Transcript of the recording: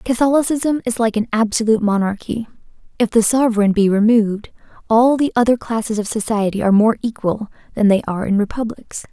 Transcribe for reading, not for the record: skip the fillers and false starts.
Catholicism is like an absolute monarchy. If the sovereign be removed, all the other classes of society are more equal than they are in republics.